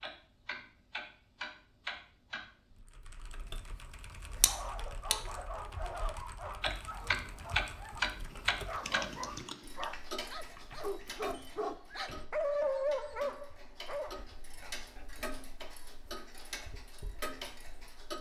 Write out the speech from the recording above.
(no speech)